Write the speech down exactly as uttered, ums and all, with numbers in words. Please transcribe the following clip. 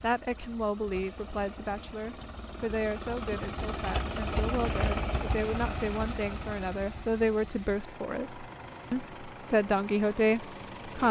That I can well believe, replied the bachelor, for they are so good and so fat, and so well bred, that they would not say one thing for another, though they were to burst for it. Said Don Quixote.